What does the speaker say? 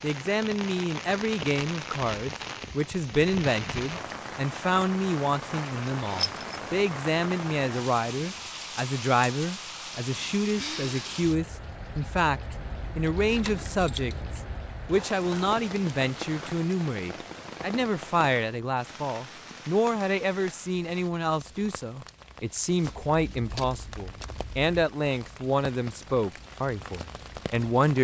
They examined me in every game of cards which has been invented, and found me wanting in them all. They examined me as a rider, as a driver, as a shootist, as a cueist, in fact, in a range of subjects which I will not even venture to enumerate. I had never fired at a glass ball, nor had I ever seen anyone else do so. It seemed quite impossible, and at length one of them spoke, and wondered